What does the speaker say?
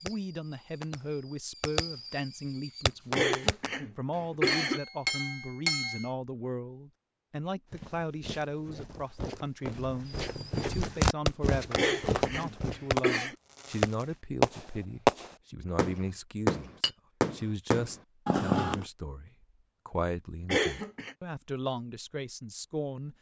Buoyed on the heaven-heard whisper of dancing leaflets whirled from all the woods that autumn bereaves in all the world, and like the cloudy shadows across the country blown, the two face on forever, not for two alone. She did not appeal to pity. She was not even excusing herself. She was just telling her story, quietly and gently. After long disgrace and scorn,